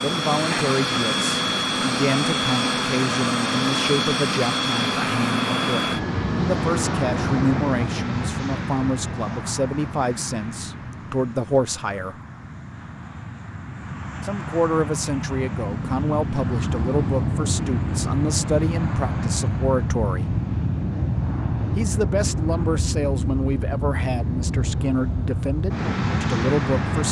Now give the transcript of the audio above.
Involuntary gifts began to come occasionally in the shape of a jackknife, a ham, or book. The first cash remunerations from a farmer's club of 75 cents toward the horse hire. Some quarter of a century ago, Conwell published a little book for students on the study and practice of oratory. "He's the best lumber salesman we've ever had," Mr. Skinner defended. "Just a little book for